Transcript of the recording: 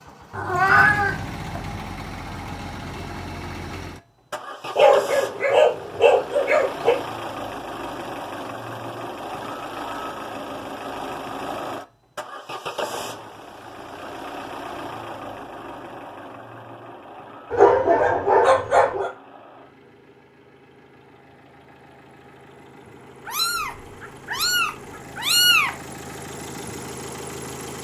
(no speech)